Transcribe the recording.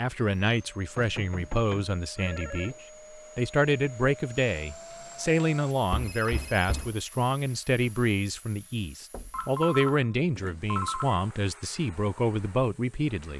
After a night's refreshing repose on the sandy beach, they started at break of day, sailing along very fast with a strong and steady breeze from the east, although they were in danger of being swamped as the sea broke over the boat repeatedly.